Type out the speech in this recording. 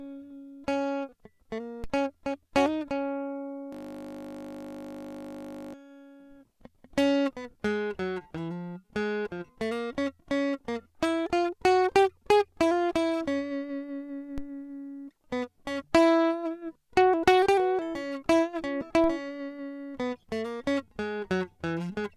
(no speech)